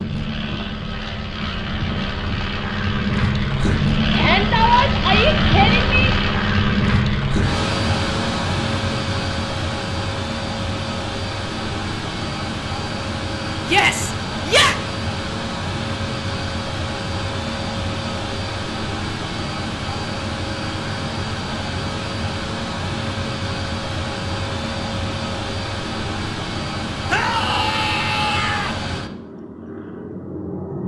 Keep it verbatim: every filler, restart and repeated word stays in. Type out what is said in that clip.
Ten dollars? Are you kidding me? Yes! Yeah!